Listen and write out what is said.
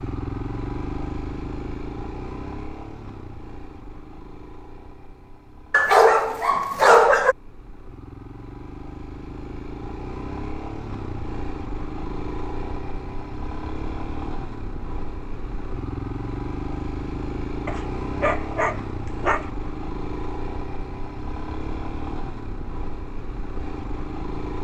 (no speech)